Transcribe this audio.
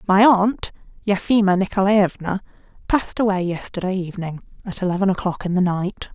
My aunt, Yefima Nikolaevna, passed away yesterday evening at 11 o'clock in the night.